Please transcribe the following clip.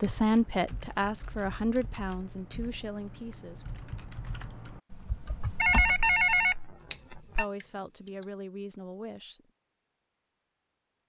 the sandpit to ask for 100 pounds in 2 shilling pieces. Always felt to be a really reasonable wish.